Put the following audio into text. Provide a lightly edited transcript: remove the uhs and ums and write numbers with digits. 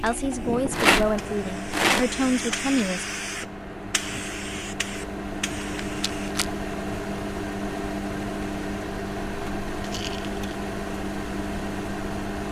Elsie's voice was low and pleading. Her tones were tremulous.